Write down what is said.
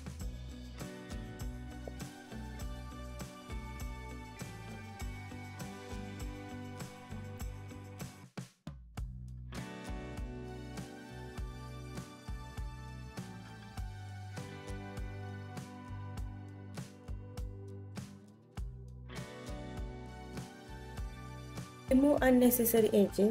Remove unnecessary edges.